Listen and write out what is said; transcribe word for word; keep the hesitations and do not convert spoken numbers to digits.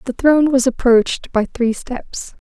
The throne was approached by three steps.